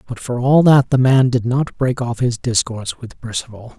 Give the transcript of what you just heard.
But for all that, the man did not break off his discourse with Perceval.